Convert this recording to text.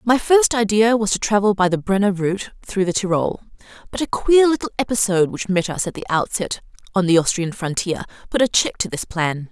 My first idea was to travel by the Brenner route through the Tyrol, but a queer little episode which met us at the outset, on the Austrian frontier, put a check to this plan.